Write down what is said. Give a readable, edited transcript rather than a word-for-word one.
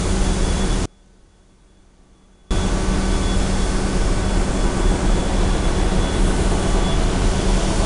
(no speech)